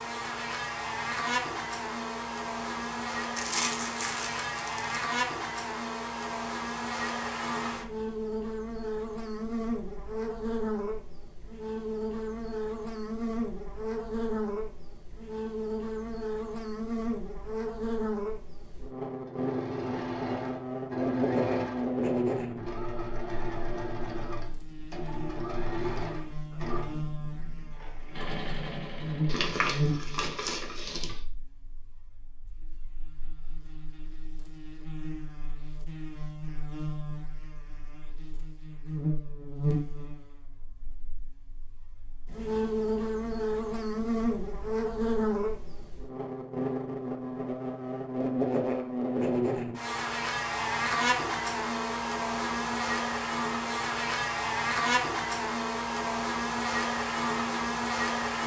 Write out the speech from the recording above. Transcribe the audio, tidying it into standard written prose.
(no speech)